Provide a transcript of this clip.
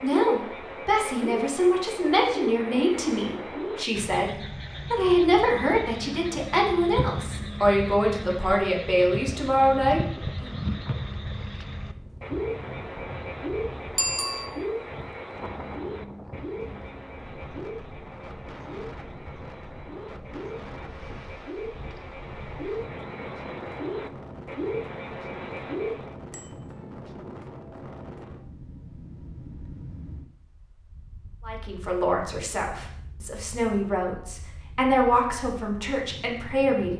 No, Bessie never so much as mentioned your name to me, she said. And I had never heard that you did to anyone else. Are you going to the party at Bailey's tomorrow night? Liking for Lawrence herself, of snowy roads, and their walks home from church and prayer meetings.